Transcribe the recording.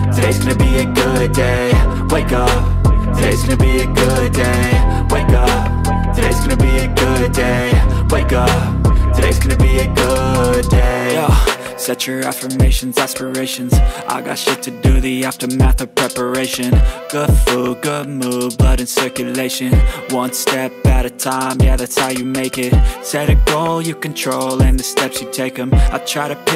Today's gonna be a good day. Wake up. Today's gonna be a good day. Wake up. Today's gonna be a good day. Wake up. Today's gonna be a good day. Yo. Set your affirmations, aspirations. I got shit to do, the aftermath of preparation. Good food, good mood, blood in circulation. One step at a time, yeah, that's how you make it. Set a goal you control and the steps you take them. I try to